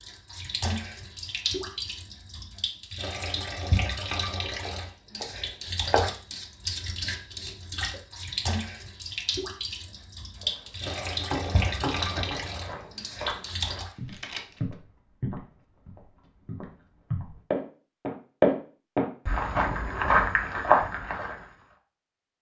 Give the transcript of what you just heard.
(no speech)